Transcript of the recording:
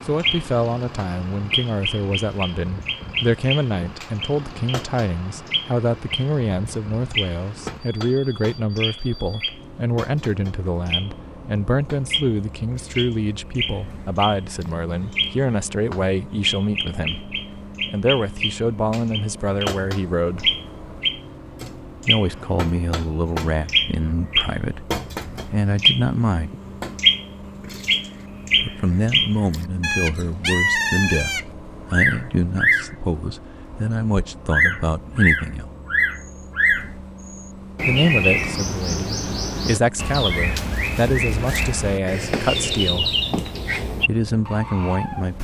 So it befell on a time when King Arthur was at London, there came a knight, and told the king tidings, how that the King Rience of North Wales had reared a great number of people, and were entered into the land, and burnt and slew the king's true liege people. Abide, said Merlin, here in a straight way ye shall meet with him. And therewith he showed Balin and his brother where he rode. He always called me a little rat in private, and I did not mind. But from that moment until her worse than death, I do not suppose that I much thought about anything else. The name of it, said the lady, is Excalibur. That is as much to say as cut steel. It is in black and white, my